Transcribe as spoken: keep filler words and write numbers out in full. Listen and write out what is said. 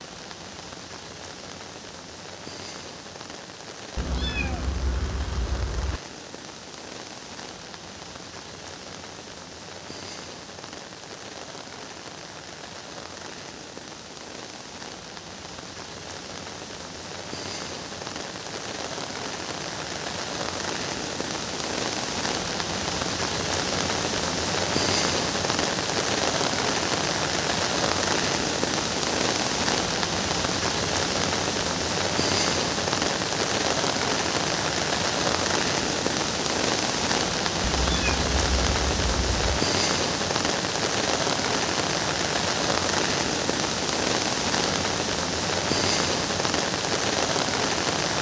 (no speech)